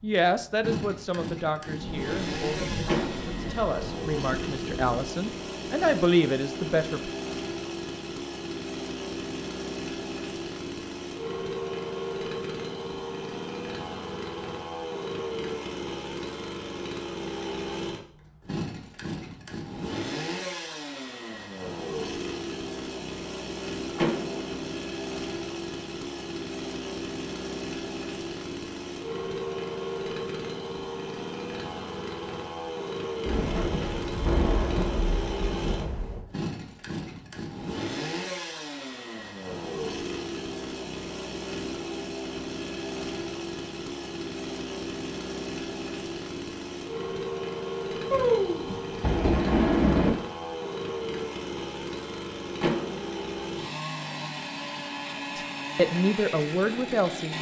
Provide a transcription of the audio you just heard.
Yes, that is what some of the doctors here and old experts tell us," remarked Mr. Allison, "and I believe it is the better neither a word with Elsie.